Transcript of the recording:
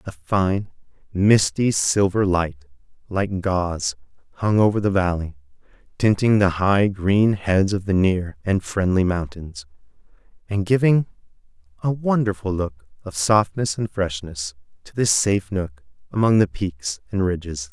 A fine, misty silver light, like gauze, hung over the valley, tinting the high green heads of the near and friendly mountains, and giving a wonderful look of softness and freshness to this safe nook among the peaks and ridges.